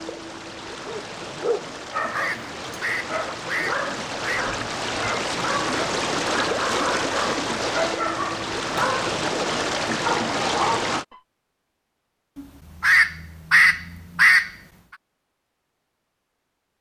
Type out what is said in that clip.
(no speech)